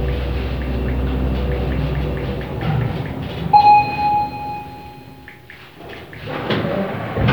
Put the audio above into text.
(no speech)